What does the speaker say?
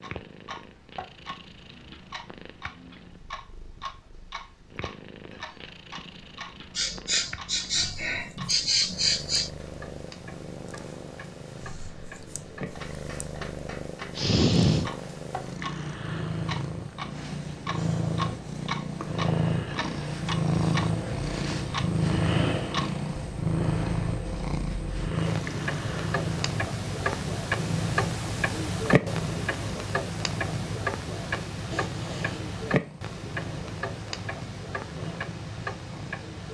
(no speech)